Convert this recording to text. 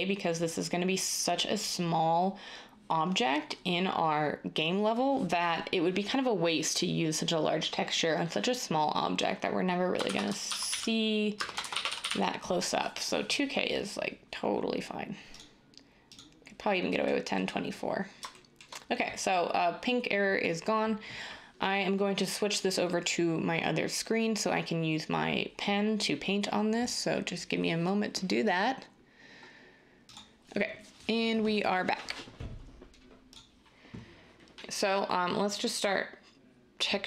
because this is going to be such a small object in our game level that it would be kind of a waste to use such a large texture on such a small object that we're never really going to see that close up. So 2K is like totally fine. Could probably even get away with 1024. Okay, so pink error is gone. I am going to switch this over to my other screen so I can use my pen to paint on this. So just give me a moment to do that. Okay, and we are back. So let's just start